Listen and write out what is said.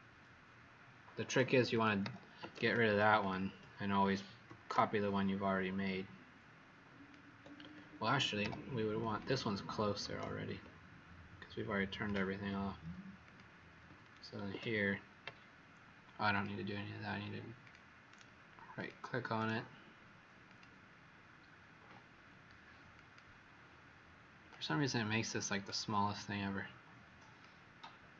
The trick is you want to get rid of that one and always copy the one you've already made. Well, actually, we would want this one's closer already because we've already turned everything off. So then here, I don't need to do any of that. I need to right click on it. For some reason it makes this like the smallest thing ever.